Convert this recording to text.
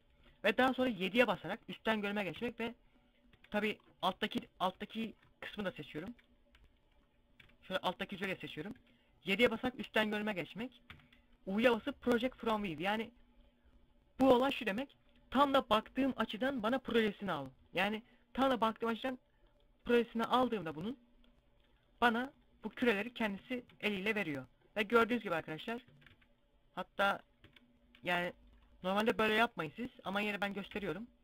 Ve daha sonra 7'ye basarak üstten görme geçmek ve tabi alttaki kısmı da seçiyorum. Şöyle alttaki jöle seçiyorum. 7'ye basarak üstten görme geçmek. U'ya basıp project from view. Yani bu olay şu demek. Tam da baktığım açıdan bana projesini al. Yani tam da baktığım açıdan projesini aldığımda bunun bana bu küreleri kendisi eliyle veriyor. Ve gördüğünüz gibi arkadaşlar, hatta yani normalde böyle yapmayın siz ama yine ben gösteriyorum.